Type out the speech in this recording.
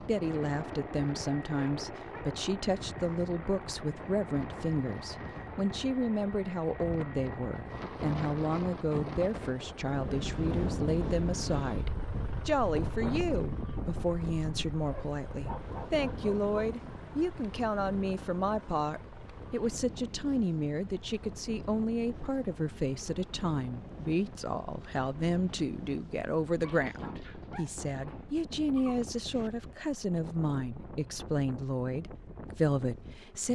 Betty laughed at them sometimes, but she touched the little books with reverent fingers when she remembered how old they were and how long ago their first childish readers laid them aside. "Jolly for you," before he answered more politely. "Thank you, Lloyd. You can count on me for my part." It was such a tiny mirror that she could see only a part of her face at a time. "Beats all how them two do get over the ground," he said. "Eugenia is a sort of cousin of mine," explained Lloyd. Velvet,